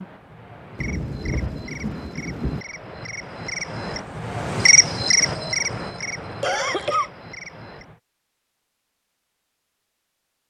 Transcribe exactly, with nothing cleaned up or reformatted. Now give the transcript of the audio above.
(no speech)